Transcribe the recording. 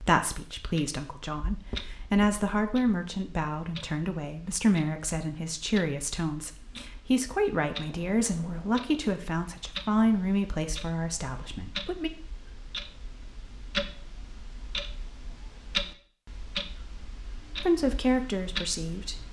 That speech pleased Uncle John, and as the hardware merchant bowed and turned away, Mr. Merrick said in his cheeriest tones, "He's quite right, my dears, and we're lucky to have found such a fine, roomy place for our establishment. Wouldn't we?" Difference of characters perceived.